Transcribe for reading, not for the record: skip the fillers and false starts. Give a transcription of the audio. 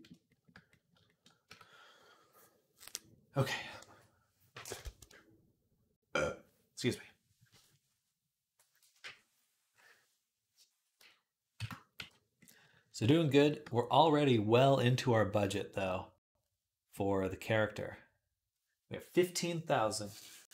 Okay. Excuse me. So doing good. We're already well into our budget though for the character. We have 15,000.